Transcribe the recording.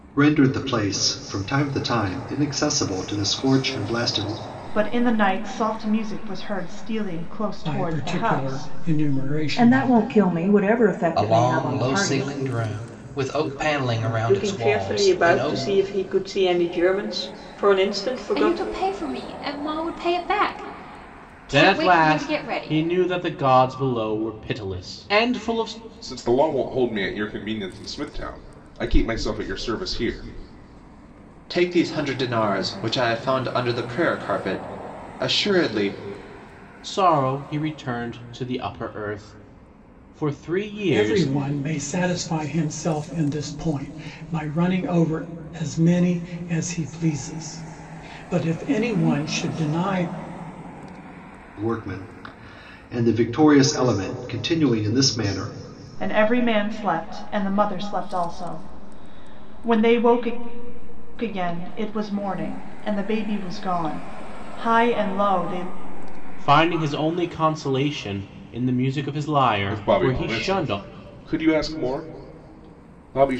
rendered the place from time to time inaccessible to the scorched and blasted. But in the night, soft music was heard stealing close toward the house. Enumeration. And that won't kill me, whatever effect it may have on the party. A long, low-ceilinged room with oak paneling around its walls. Looking carefully about to see if he could see any Germans. For an instant, forgot. And you could pay for me, and Ma would pay it back. Then at last, he knew that the gods below were pitiless and full of... Since the law won't hold me at your convenience in Smithtown, I keep myself at your service here. Take these 100 dinars, which I have found under the prayer carpet. Assuredly... Sorrow, he returned to the upper earth. For 3 years... Everyone may satisfy himself in this point by running over as many as he pleases. But if anyone should deny... workmen, and the victorious element continuing in this manner. And every man slept, and the mother slept also. When they woke again, it was morning, and the baby was gone. High and low they... Finding his only consolation in the music of his lyre, where he shunned all... Could you ask more? Bobby